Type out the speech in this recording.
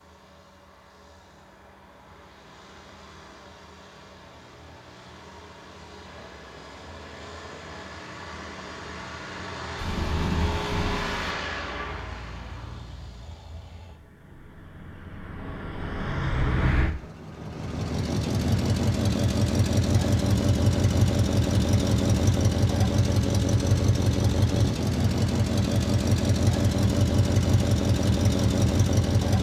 (no speech)